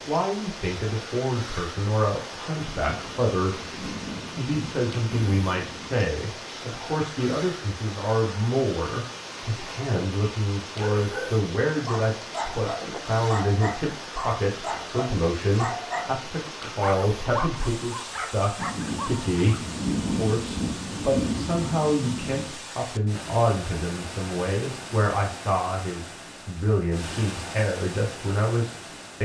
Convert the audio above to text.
Why do you think a deformed person or a hunchback clever? He said something we might say. Of course, the other pieces are more. His hand looking for the where did I put found in his hip pocket with motion, plastic call, tepid paper stuff, sticky, of course, but somehow you can't stop him odd to them some way, where I saw his brilliant pink hair just when I was